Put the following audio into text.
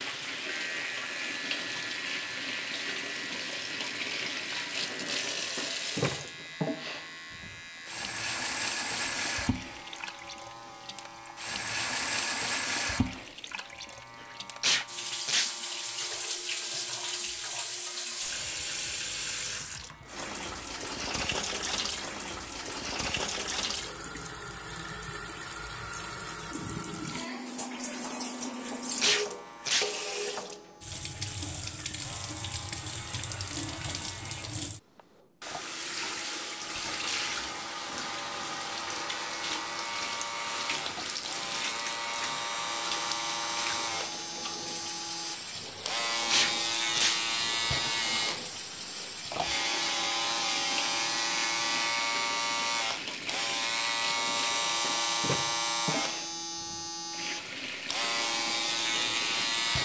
(no speech)